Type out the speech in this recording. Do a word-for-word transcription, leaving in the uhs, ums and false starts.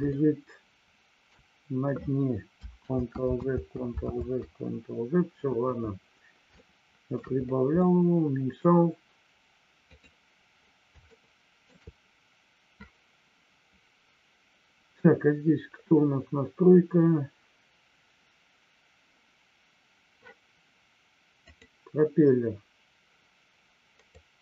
delete не Ctrl-Z, Ctrl-Z, Ctrl-Z, все, ладно. Я прибавлял его, уменьшал. Так, а здесь кто у нас настройка? Пропеллер.